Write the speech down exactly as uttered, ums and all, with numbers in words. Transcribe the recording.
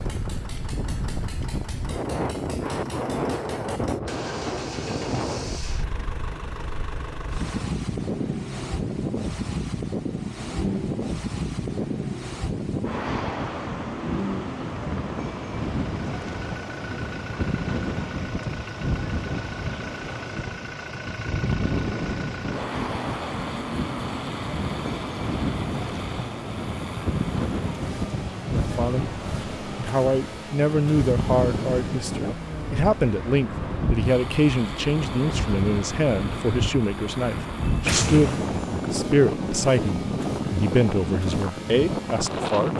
How I never knew their hard art history. It happened at length that he had occasion to change the instrument in his hand for his shoemaker's knife. She stood like a spirit beside him, and he bent over his work. Eh? Asked the Fart.